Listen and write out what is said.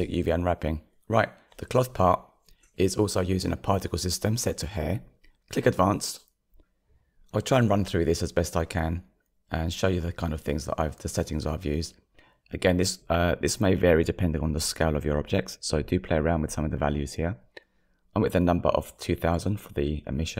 UV unwrapping. Right, the cloth part is also using a particle system set to hair. Click Advanced. I'll try and run through this as best I can and show you the kind of things that the settings I've used. Again, this may vary depending on the scale of your objects, so do play around with some of the values here. I'm with a number of 2000 for the emission.